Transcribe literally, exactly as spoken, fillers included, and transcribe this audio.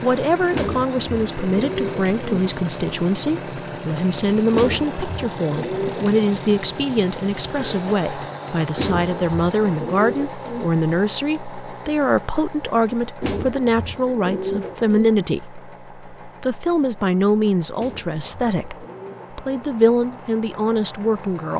Whatever the congressman is permitted to frank to his constituency, let him send in the motion picture form when it is the expedient and expressive way. By the side of their mother in the garden or in the nursery, they are a potent argument for the natural rights of femininity. The film is by no means ultra-aesthetic. Played the villain and the honest working girl.